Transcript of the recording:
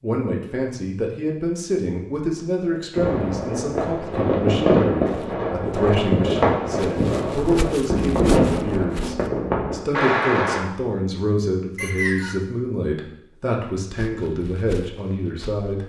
One might fancy that he had been sitting with his nether extremities in some complicated machinery, a threshing machine, say, or one of those cave ears. Stunted goats and thorns rose out of the haze of moonlight that was tangled in the hedge on either side.